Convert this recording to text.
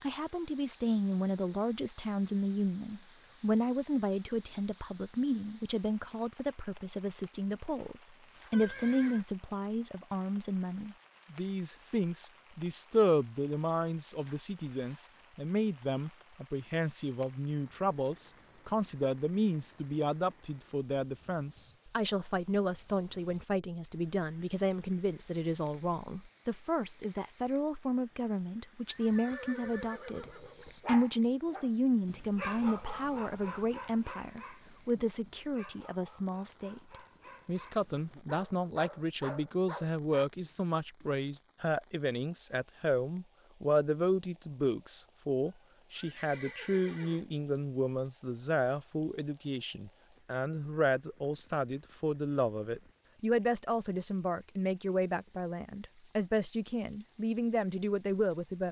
I happened to be staying in one of the largest towns in the Union when I was invited to attend a public meeting which had been called for the purpose of assisting the Poles and of sending them supplies of arms and money. These things disturbed the minds of the citizens and made them, apprehensive of new troubles, consider the means to be adopted for their defense. I shall fight no less staunchly when fighting has to be done, because I am convinced that it is all wrong. The first is that federal form of government which the Americans have adopted, and which enables the Union to combine the power of a great empire with the security of a small state. Miss Cotton does not like Rachel because her work is so much praised. Her evenings at home were devoted to books, for she had the true New England woman's desire for education, and read or studied for the love of it. You had best also disembark and make your way back by land, as best you can, leaving them to do what they will with the boat.